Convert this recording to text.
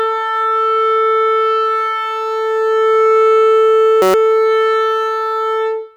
(no speech)